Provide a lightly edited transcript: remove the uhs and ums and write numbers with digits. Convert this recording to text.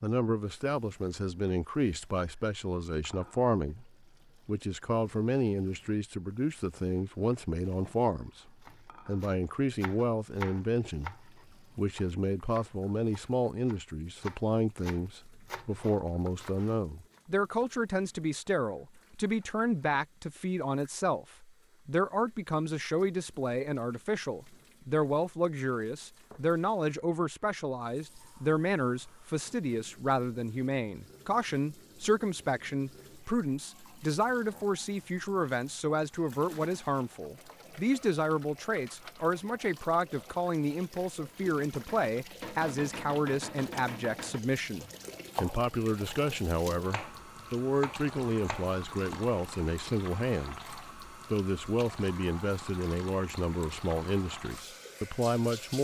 The number of establishments has been increased by specialization of farming, which has called for many industries to produce the things once made on farms, and by increasing wealth and invention, which has made possible many small industries supplying things before almost unknown. Their culture tends to be sterile, to be turned back to feed on itself. Their art becomes a showy display and artificial, their wealth luxurious, their knowledge over-specialized, their manners fastidious rather than humane. Caution, circumspection, prudence, desire to foresee future events so as to avert what is harmful. These desirable traits are as much a product of calling the impulse of fear into play as is cowardice and abject submission. In popular discussion, however, the word frequently implies great wealth in a single hand, though this wealth may be invested in a large number of small industries. Apply much more